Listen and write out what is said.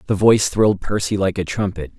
The voice thrilled Percy like a trumpet.